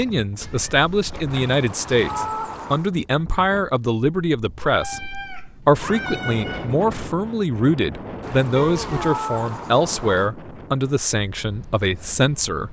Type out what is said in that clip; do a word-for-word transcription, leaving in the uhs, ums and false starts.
Opinions established in the United States under the empire of the liberty of the press are frequently more firmly rooted than those which are formed elsewhere under the sanction of a censor.